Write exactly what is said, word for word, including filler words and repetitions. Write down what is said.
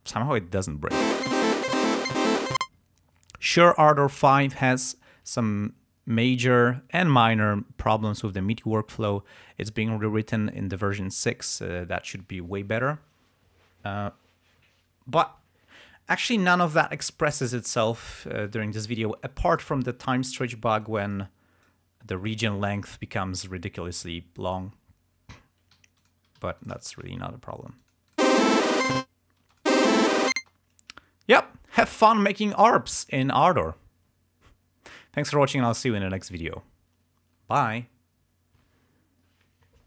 somehow it doesn't break. Sure, Ardor five has some major and minor problems with the MIDI workflow. It's being rewritten in the version six. Uh, that should be way better. Uh, but actually none of that expresses itself uh, during this video, apart from the time stretch bug when the region length becomes ridiculously long. But that's really not a problem. Yep, have fun making A R Ps in Ardor. Thanks for watching, and I'll see you in the next video. Bye.